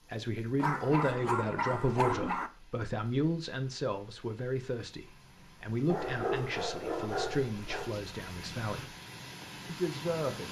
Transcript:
As we had ridden all day without a drop of water, both our mules and selves were very thirsty, and we looked out anxiously for the stream which flows down this valley. It deserved it.